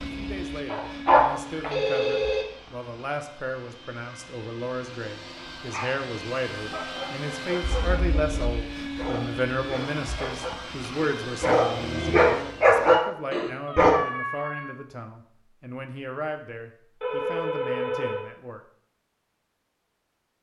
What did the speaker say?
A few days later, when he stood uncovered, while the last prayer was pronounced over Laura's grave, his hair was whiter, and his face hardly less old than the venerable minister's whose words were sounding in his ear. A spark of light now appeared in the far end of the tunnel, and when he arrived there, he found the man Tim at work.